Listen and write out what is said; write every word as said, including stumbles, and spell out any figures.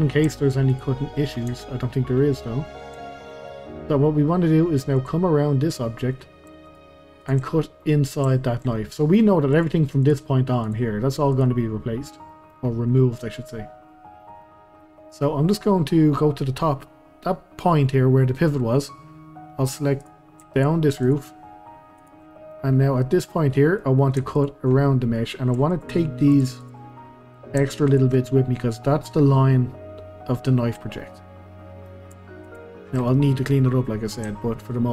In case there's any cutting issues. I don't think there is though. So what we want to do is now come around this object and cut inside that knife. So we know that everything from this point on here, that's all going to be replaced. Or removed, I should say. So I'm just going to go to the top, that point here where the pivot was. I'll select down this roof. And now at this point here, I want to cut around the mesh. And I want to take these extra little bits with me because that's the line of the knife project. Now I'll need to clean it up like I said, but for the moment